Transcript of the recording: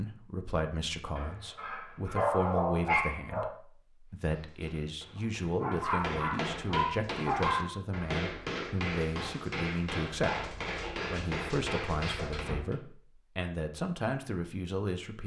replied Mr. Collins, with a formal wave of the hand, that it is usual with young ladies to reject the addresses of the man whom they secretly mean to accept, when he first applies for their favor, and that sometimes the refusal is repeated